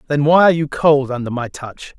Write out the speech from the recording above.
Then why are you cold under my touch?